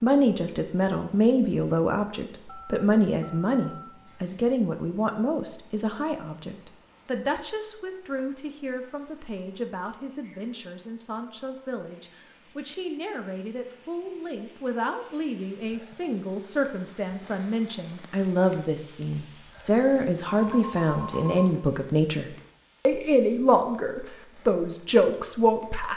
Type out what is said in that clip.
Money just as metal may be a low object, but money, as getting what we want most, is a high object." The Duchess withdrew to hear from the page about his adventures in Sancho's village, which he narrated at full length without leaving a single circumstance unmentioned. I love this scene. Fairer is hardly found in any book of nature. "Any longer. Those jokes won't pass.